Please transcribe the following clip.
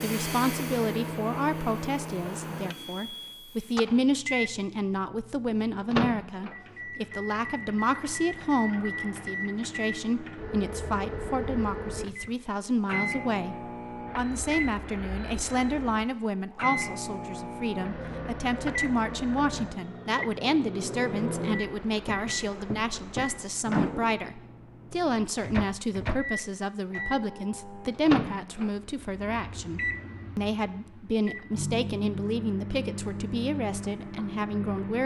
The responsibility for our protest is, therefore, with the administration and not with the women of America. If the lack of democracy at home weakens the administration in its fight for democracy 3,000 miles away. On the same afternoon, a slender line of women, also soldiers of freedom, attempted to march in Washington. That would end the disturbance, and it would make our shield of national justice somewhat brighter. Still uncertain as to the purposes of the Republicans, the Democrats were moved to further action. They had been mistaken in believing the pickets were to be arrested, and having grown weary